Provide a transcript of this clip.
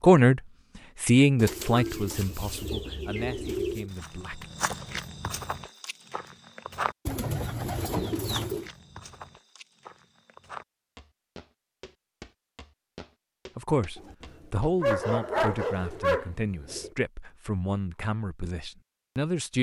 Cornered, seeing that flight was impossible unless he became the black. Of course, the hole was not photographed in a continuous strip from one camera position. Another student